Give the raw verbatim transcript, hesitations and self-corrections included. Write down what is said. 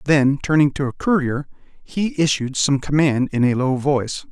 Then, turning to a courier, he issued some command in a low voice.